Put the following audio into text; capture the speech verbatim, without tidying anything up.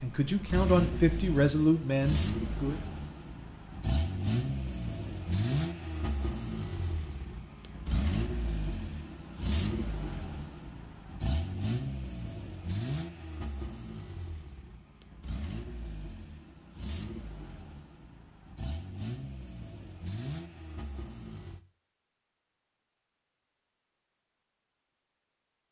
And could you count on fifty resolute men to do good?